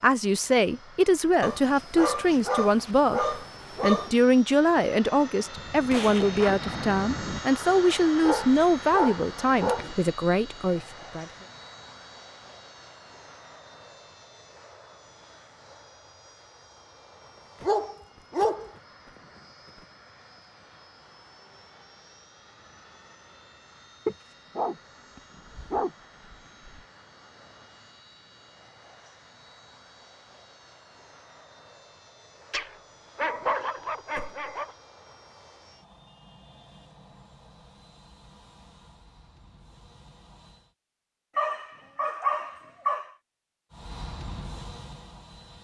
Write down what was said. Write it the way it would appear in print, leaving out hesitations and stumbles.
As you say, it is well to have 2 strings to one's bow. And during July and August, everyone will be out of town, and so we shall lose no valuable time. With a great oath, Bradford.